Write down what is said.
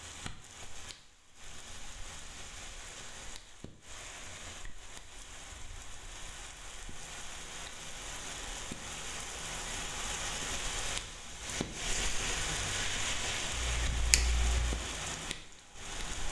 (no speech)